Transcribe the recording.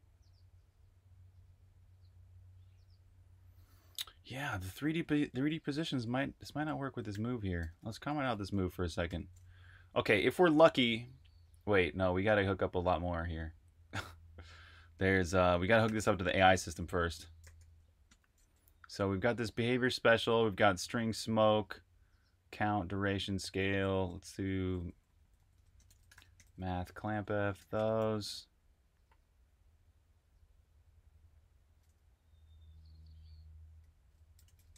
Yeah, the 3D positions might not work with this move here. Let's comment out this move for a second. Okay, if we're lucky, wait, no, we gotta hook up a lot more here. There's we gotta hook this up to the AI system first. So we've got this behavior special, we've got string smoke, count, duration, scale. Let's do math, clamp F those.